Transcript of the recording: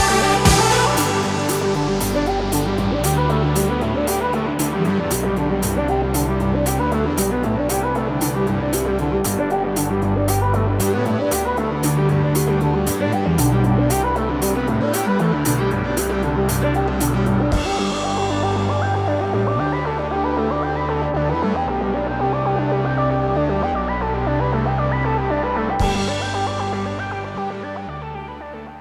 (no speech)